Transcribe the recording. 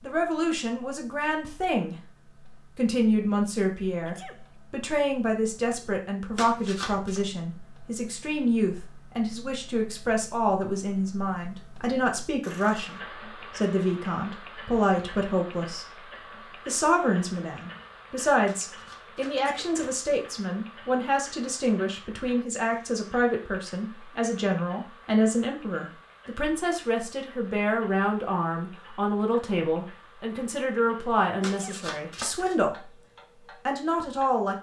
The Revolution was a grand thing, continued Monsieur Pierre, betraying by this desperate and provocative proposition his extreme youth and his wish to express all that was in his mind. I do not speak of Russia, said the Vicomte, polite but hopeless. The sovereigns, madame. Besides, in the actions of a statesman, one has to distinguish between his acts as a private person, as a general, and as an emperor. The princess rested her bare, round arm on a little table and considered a reply unnecessary. Swindle, and not at all like